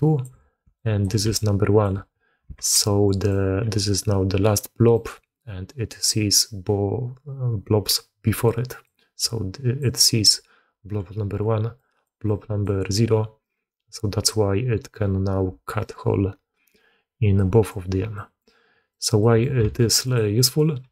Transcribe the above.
2, and this is number 1. So this is now the last blob, and it sees blobs before it. So it sees blob number 1, blob number 0. So that's why it can now cut hole in both of them. So why it is useful?